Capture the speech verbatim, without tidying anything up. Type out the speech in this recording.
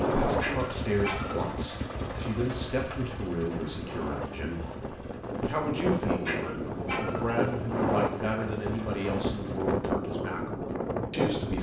Let's come upstairs at once." She then stepped into the room and secured Jim up. "How would you feel, Lou, if the friend whom you like better than anybody else in the world turned his back on you? Choose to be